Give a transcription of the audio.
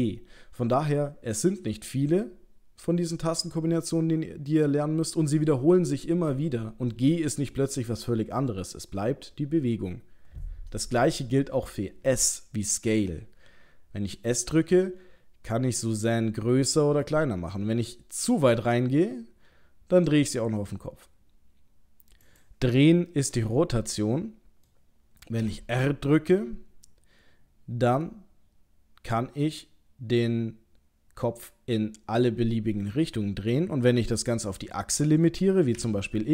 Von daher, es sind nicht viele von diesen Tastenkombinationen, die ihr lernen müsst, und sie wiederholen sich immer wieder. Und G ist nicht plötzlich was völlig anderes. Es bleibt die Bewegung. Das gleiche gilt auch für S wie Scale. Wenn ich S drücke, kann ich Suzanne größer oder kleiner machen. Wenn ich zu weit reingehe, dann drehe ich sie auch noch auf den Kopf. Drehen ist die Rotation. Wenn ich R drücke, dann kann ich den Kopf in alle beliebigen Richtungen drehen. Und wenn ich das Ganze auf die Achse limitiere, wie zum Beispiel